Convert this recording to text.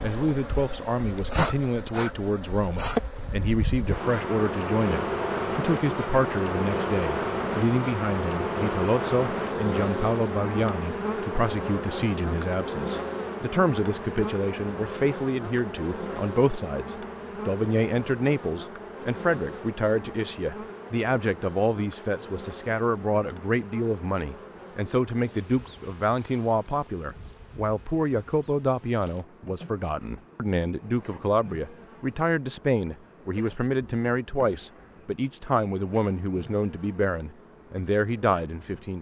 as Louis XII's army was continuing its way towards Rome, and he received a fresh order to join it. He took his departure the next day, leaving behind him Vitellozzo and Giampaolo Bagliani to prosecute the siege in his absence. The terms of this capitulation were faithfully adhered to on both sides. D'Aubigné entered Naples, and Frederick retired to Ischia. The object of all these fetes was to scatter abroad a great deal of money, and so to make the Duke of Valentinois popular, while poor Jacopo d'Appiano was forgotten. Ferdinand, Duke of Calabria, retired to Spain, where he was permitted to marry twice, but each time with a woman who was known to be barren, and there he died in 1520.